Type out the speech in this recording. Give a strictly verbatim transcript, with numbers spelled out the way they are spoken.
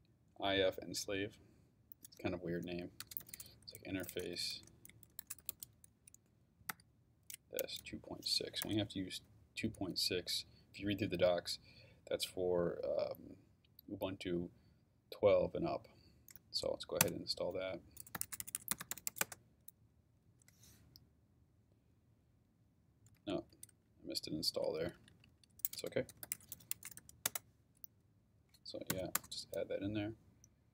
I F enslave. It's kind of a weird name. It's like interface S two point six. We have to use two point six. If you read through the docs, that's for um, Ubuntu twelve and up. So let's go ahead and install that. No, I missed an install there. It's okay. So yeah, just add that in there.